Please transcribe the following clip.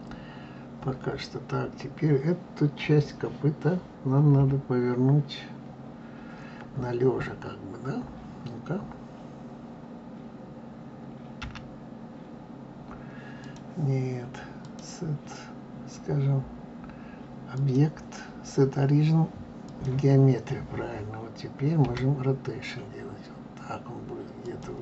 Пока что так. Теперь эту часть копыта нам надо повернуть на лежа, как бы, да? Ну-ка. Нет. Скажем, объект set origin геометрия, правильно. Вот теперь можем rotation делать. Вот так он будет где-то